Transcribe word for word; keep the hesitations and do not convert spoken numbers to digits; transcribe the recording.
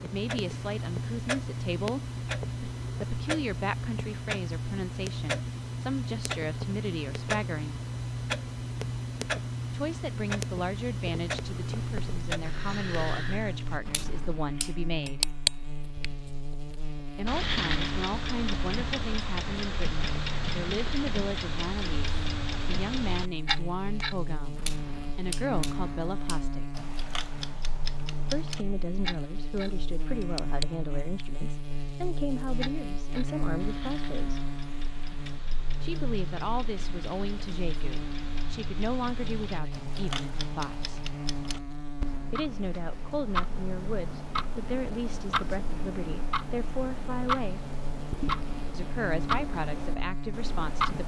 It may be a slight uncouthness at table, the peculiar back-country phrase or pronunciation, some gesture of timidity or swaggering. The choice that brings the larger advantage to the two persons in their common role of marriage partners is the one to be made. In old times, when all kinds of wonderful things happened in Britain, there lived in the village of Ranelagh a young man named Houarn Hogam, and a girl called Bella Postic. First came a dozen drummers, who understood pretty well how to handle their instruments. Then came halberdiers, and some armed with crossbows. She believed that all this was owing to Jacob. She could no longer do without him, even in her thoughts. It is, no doubt, cold enough in your woods, but there at least is the breath of liberty. Therefore, fly away. These occur as byproducts of active response to the